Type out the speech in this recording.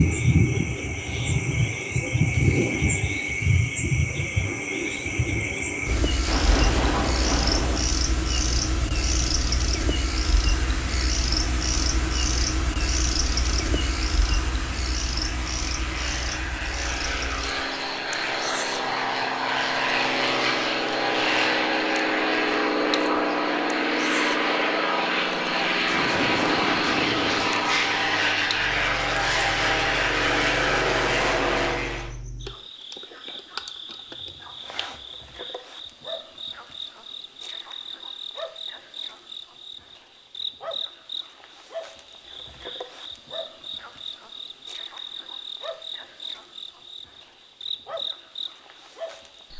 (no speech)